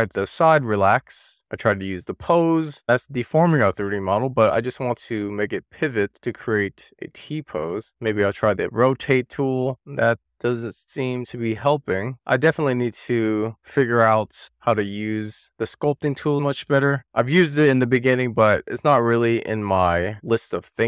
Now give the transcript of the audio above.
to the side, relax. I tried to use the pose. That's deforming our 3D model, but I just want to make it pivot to create a T-pose. Maybe I'll try the rotate tool. That doesn't seem to be helping. I definitely need to figure out how to use the sculpting tool much better. I've used it in the beginning, but it's not really in my list of things